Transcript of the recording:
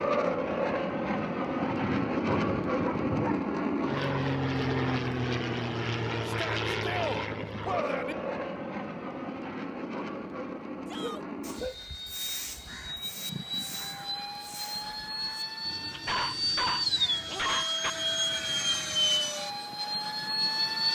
(no speech)